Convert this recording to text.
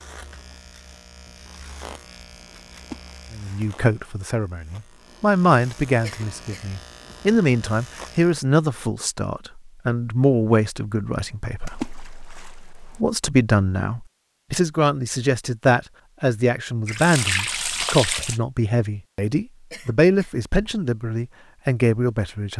a new coat for the ceremony, my mind began to misgive me. In the meantime, here is another false start, and more waste of good writing paper. What's to be done now? Mrs. Grantley suggested that, as the action was abandoned, costs would not be heavy. Lady, the bailiff is pensioned liberally, and Gabriel Betteridge